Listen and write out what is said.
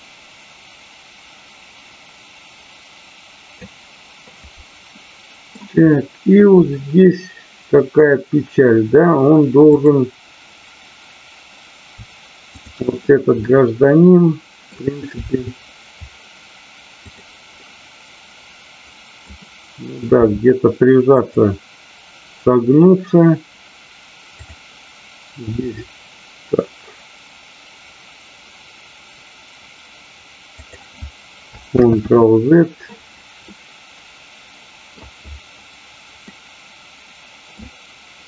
Так, и вот здесь какая печаль, да, он должен, вот этот гражданин, в принципе, ну да, где-то прижаться, согнуться, здесь, так. Ctrl-Z.